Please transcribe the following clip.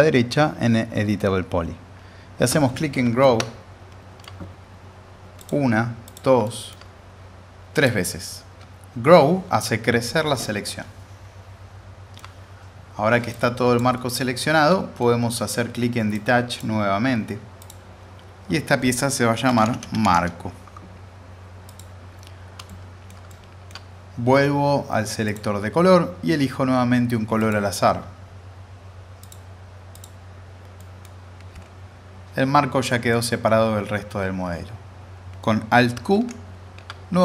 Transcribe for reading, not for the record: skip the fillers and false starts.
derecha en Editable Poly. Y hacemos clic en Grow 1, 2, 3 veces. Grow hace crecer la selección. Ahora que está todo el marco seleccionado, podemos hacer clic en Detach nuevamente. Y esta pieza se va a llamar marco. Vuelvo al selector de color y elijo nuevamente un color al azar. El marco ya quedó separado del resto del modelo. Con Alt Q